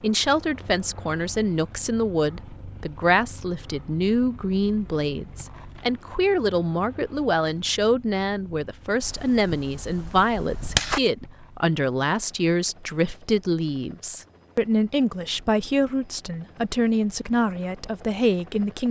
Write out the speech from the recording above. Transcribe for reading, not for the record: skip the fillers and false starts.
In sheltered fence corners and nooks in the wood, the grass lifted new green blades, and queer little Margaret Llewellen showed Nan where the first anemones and violets hid under last year's drifted leaves. Written in English by Hugh Rootston, attorney in signariat of The Hague in the Kingdom